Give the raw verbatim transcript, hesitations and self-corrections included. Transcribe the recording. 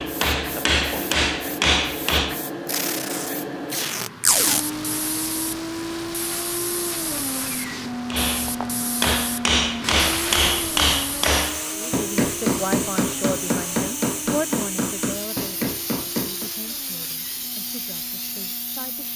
Wife on shore behind him. Toward morning, the gale of wind became smoothing, and she dropped asleep beside the